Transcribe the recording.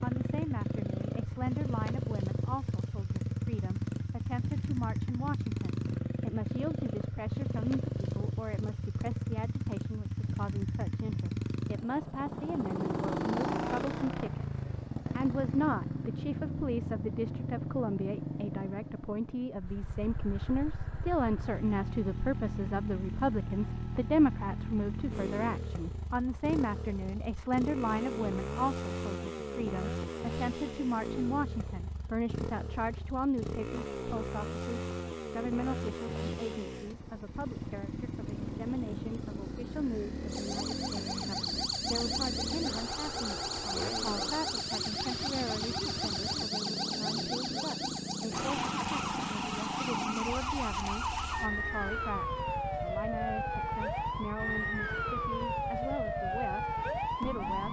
On the same afternoon, a slender line of women, also soldiers of freedom, attempted to march in Washington. It must yield to this pressure from the people, or it must suppress the agitation which was causing such interest. It must pass the amendment or remove the troublesome ticket. And was not the Chief of Police of the District of Columbia a direct appointee of these same commissioners? Still uncertain as to the purposes of the Republicans, the Democrats were moved to further action. On the same afternoon, a slender line of women, also soldiers of freedom, attempted to march in Washington, furnished without charge to all newspapers, post offices, government officials, and agencies of a public character for the dissemination of official news of the United States government. There was hardly anyone passing it. All traffic had been temporarily suspended so there was time to adjust. A force of taxi was erected in the middle of the avenue on the trolley track. Carolina, Texas, Maryland, Mississippi, as well as the West, Middle West,